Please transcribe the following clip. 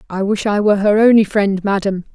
"I wish I were her only friend, madam,"